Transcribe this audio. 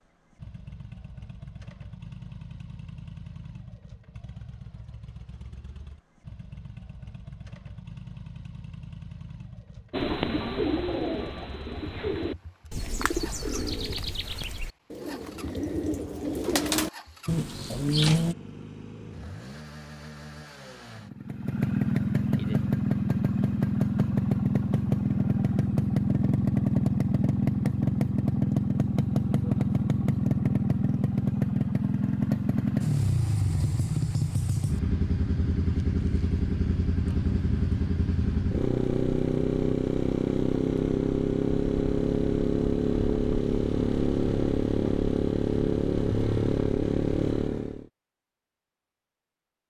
(no speech)